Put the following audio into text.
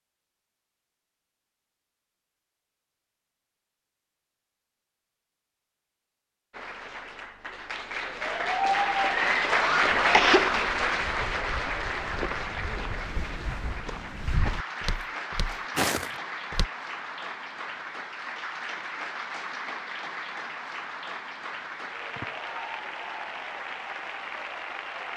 (no speech)